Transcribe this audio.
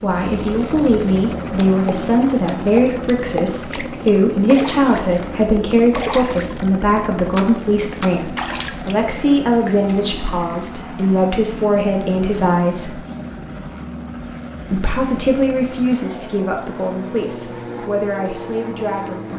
Why, if you will believe me, they were the sons of that very Phrixus, who, in his childhood, had been carried to Colchis on the back of the golden-fleeced ram. Alexei Alexandrovich paused and rubbed his forehead and his eyes. He positively refuses to give up the golden fleece, whether I slay the dragon or